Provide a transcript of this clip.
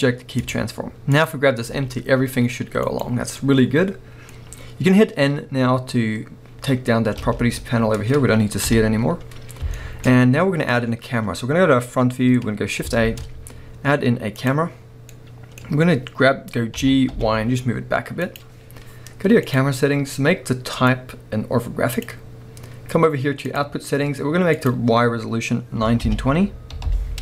Check the keep transform. Now if we grab this empty, everything should go along. That's really good. You can hit N now to take down that properties panel over here. We don't need to see it anymore. And now we're going to add in a camera. So we're going to go to our front view. We're going to go Shift A, add in a camera. I'm going to go G, Y, and just move it back a bit. Go to your camera settings, make the type an orthographic. Come over here to output settings, and we're going to make the Y resolution 1920.